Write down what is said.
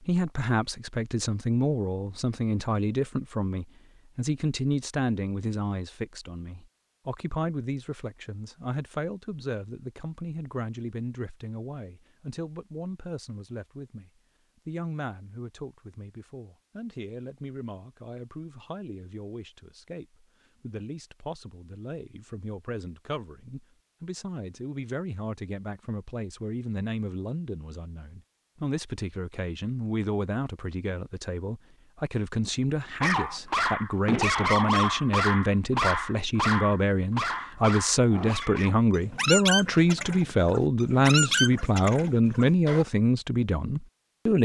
He had perhaps expected something more, or something entirely different from me, as he continued standing with his eyes fixed on me. Occupied with these reflections, I had failed to observe that the company had gradually been drifting away, until but one person was left with me, the young man who had talked with me before. "And here, let me remark, I approve highly of your wish to escape, with the least possible delay from your present covering, and besides, it will be very hard to get back from a place where even the name of London was unknown. On this particular occasion, with or without a pretty girl at the table, I could have consumed a haggis, that greatest abomination ever invented by flesh-eating barbarians. I was so desperately hungry. There are trees to be felled, land to be ploughed, and many other things to be done.